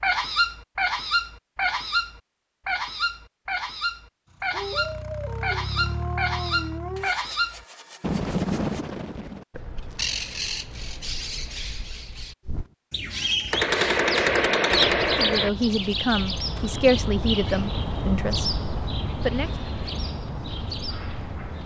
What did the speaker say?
Though he had become, he scarcely heeded them. Interest. But next...